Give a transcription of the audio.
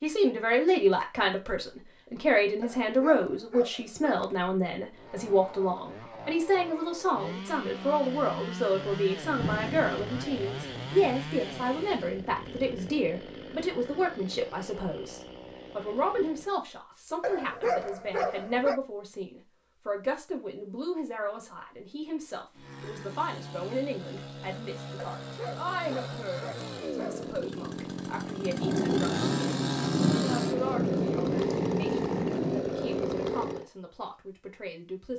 He seemed a very ladylike kind of person, and carried in his hand a rose, which she smelled now and then as he walked along, and he sang a little song that sounded for all the world as though it were being sung by a girl in her teens. Yes, I remember in fact that it was dear, but it was the workmanship, I suppose." But when Robin himself shot, something happened that his band had never before seen, for a gust of wind blew his arrow aside, and he himself, who was the finest bowman in England, had missed the target. "I have heard," said Sir Plode Monk, after he had eaten and drunk again, "that Sir Arthur the Younger, ancient, that the king was an accomplice in the plot which betrayed the duplicity